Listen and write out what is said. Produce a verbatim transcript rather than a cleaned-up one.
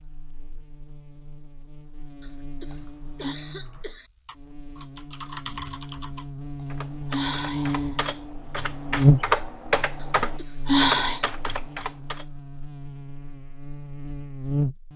(no speech)